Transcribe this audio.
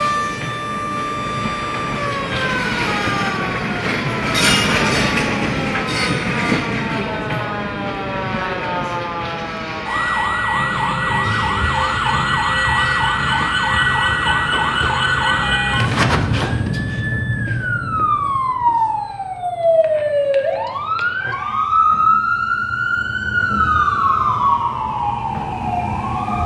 (no speech)